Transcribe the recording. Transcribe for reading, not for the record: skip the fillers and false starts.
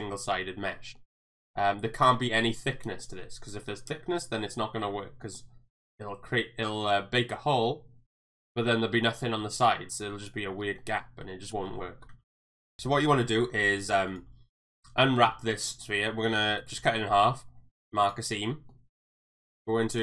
single-sided mesh. There can't be any thickness to this, because if there's thickness, then it's not going to work, because it'll bake a hole, but then there'll be nothing on the sides. It'll just be a weird gap, and it just won't work. So what you want to do is unwrap this sphere. We're going to just cut it in half, mark a seam, go into